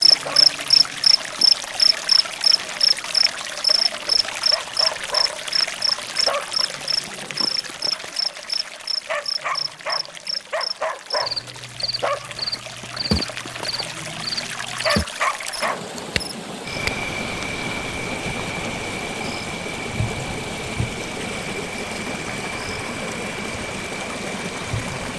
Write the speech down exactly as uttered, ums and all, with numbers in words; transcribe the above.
(no speech)